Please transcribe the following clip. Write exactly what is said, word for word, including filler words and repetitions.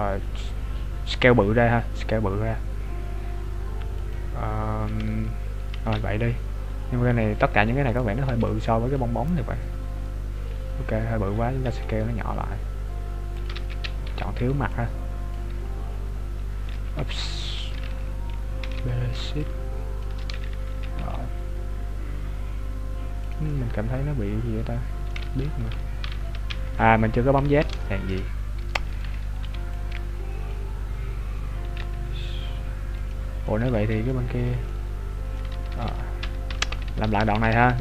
à, scale bự ra ha, scale bự ra. À, rồi vậy đi. Nhưng mà cái này tất cả những cái này các bạn nó hơi bự so với cái bong bóng này vậy. Ok, hơi bự quá, chúng ta scale nó nhỏ lại. Chọn thiếu mặt ha. Ups. Basic. Rồi. Mình cảm thấy nó bị gì vậy ta? Biết mà. À, mình chưa có bấm Z hàng gì. Ủa nói vậy thì cái bên kia à, làm lại đoạn này ha.